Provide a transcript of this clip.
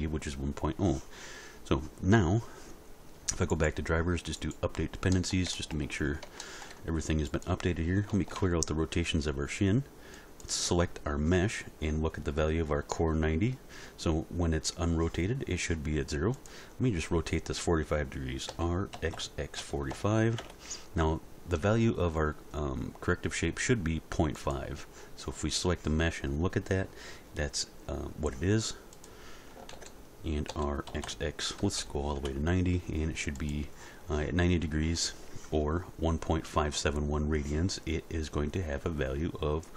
which is 1.0. So now, if I go back to drivers, just do update dependencies just to make sure everything has been updated here. Let me clear out the rotations of our shin. Let's select our mesh and look at the value of our core 90. So when it's unrotated, it should be at 0. Let me just rotate this 45 degrees. RXX45. Now the value of our corrective shape should be 0.5. So if we select the mesh and look at that, that's what it is. And our XX, let's go all the way to 90, and it should be at 90 degrees or 1.571 radians. It is going to have a value of